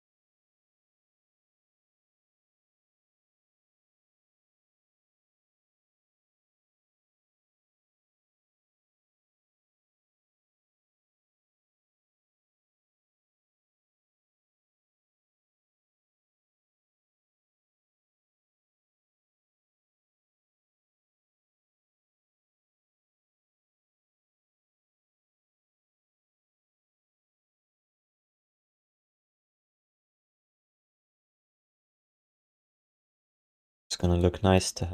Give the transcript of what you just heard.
It's gonna look nice to have.